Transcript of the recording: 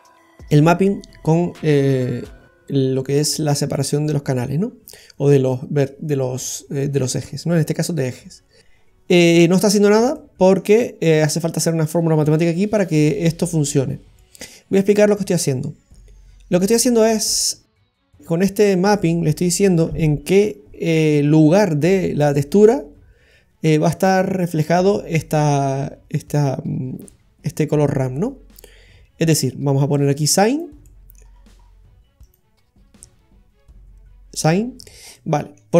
el mapping con lo que es la separación de los canales, ¿no? O de los ejes, ¿no? En este caso de ejes. No está haciendo nada porque hace falta hacer una fórmula matemática aquí para que esto funcione. Voy a explicar lo que estoy haciendo. Lo que estoy haciendo es, con este mapping, le estoy diciendo en qué lugar de la textura va a estar reflejado este color RAM, ¿no? Es decir, vamos a poner aquí Sign. Vale,